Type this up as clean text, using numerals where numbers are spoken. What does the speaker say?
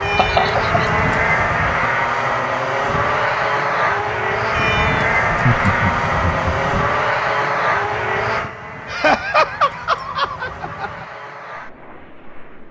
(no speech)